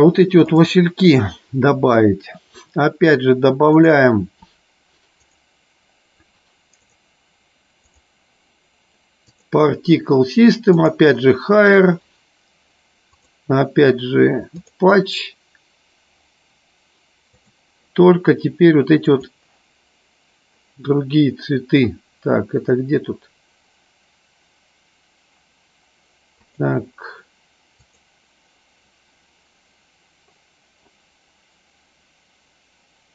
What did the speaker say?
Вот эти вот васильки добавить. Опять же добавляем Particle System, опять же Higher, опять же Patch. Только теперь вот эти вот другие цветы. Так, это где тут? Так.